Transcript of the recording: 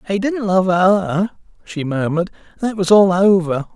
"He didn't love her," she murmured. "That was all over.